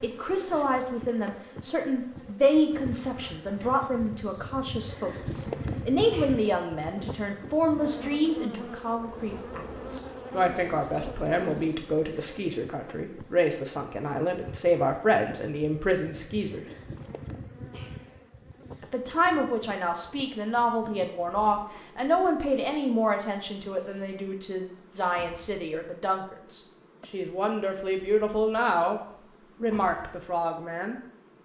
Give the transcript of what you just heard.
It crystallized within them certain vague conceptions and brought them to a conscious focus, enabling the young men to turn formless dreams into concrete acts. I think our best plan will be to go to the Skeezer country, raise the sunken island, and save our friends and the imprisoned Skeezers. At the time of which I now speak, the novelty had worn off, and no one paid any more attention to it than they do to Zion City or the Dunkards. "She's wonderfully beautiful now," remarked the Frogman.